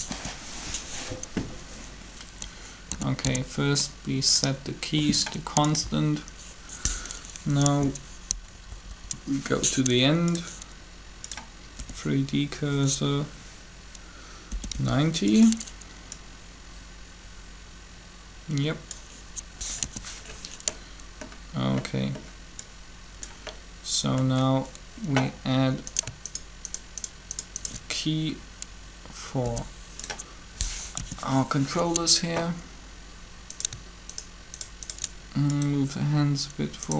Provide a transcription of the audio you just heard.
Okay, first we set the keys to constant. Now we go to the end, 3D cursor, 90. Yep. Okay. So now we add key for our controllers here. Move the hands a bit forward.